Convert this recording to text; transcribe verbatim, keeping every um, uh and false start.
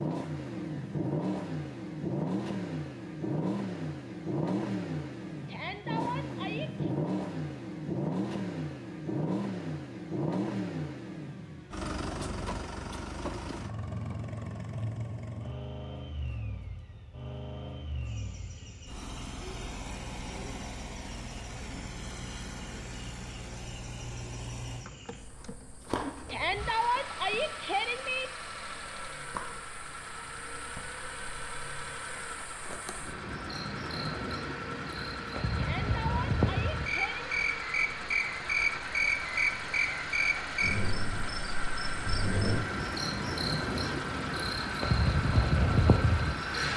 Kehendak aik. Ten dollars? Are you kidding me? Ten dollars? Are you kidding me?